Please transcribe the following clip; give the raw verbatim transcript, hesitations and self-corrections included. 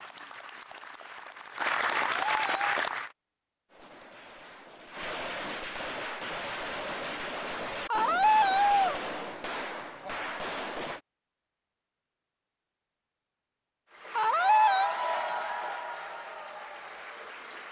(no speech)